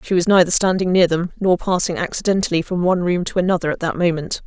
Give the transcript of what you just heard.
She was neither standing near them, nor passing accidentally from one room to another at that moment.